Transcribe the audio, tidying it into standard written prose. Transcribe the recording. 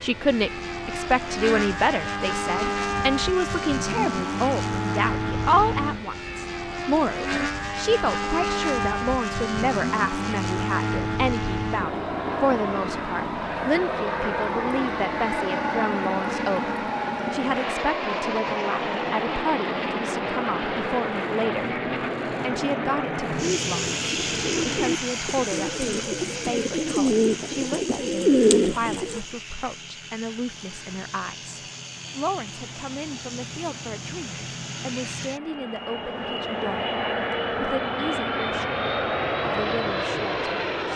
She couldn't expect to do any better, they said, and she was looking terribly old and dowdy all at once. Moreover, she felt quite sure that Lawrence would never ask Maggie Hatfield anything about it. For the most part, Lynnfield people believed that Bessie had thrown Lawrence over. She had expected to wake a laugh at a party that was to come off a fortnight later, and she had got it to please Lawrence, because he had told her that blue was his favorite color. She looked at him in the twilight with reproach and aloofness in her eyes. Lawrence had come in from the field for a drink, and was standing in the open kitchen door, within easy earshot of the women's sleigh.